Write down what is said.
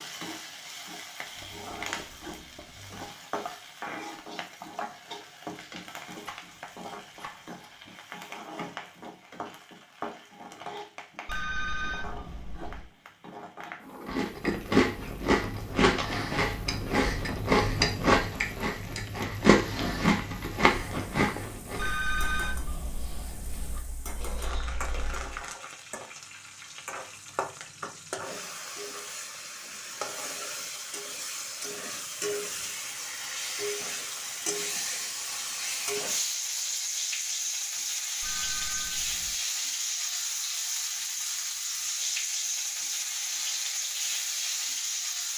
(no speech)